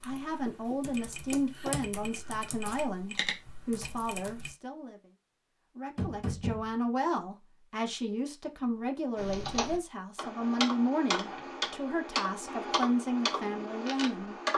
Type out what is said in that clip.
I have an old and esteemed friend on Staten Island, whose father, still living, recollects Joanna well, as she used to come regularly to his house of a Monday morning to her task of cleansing the family linen.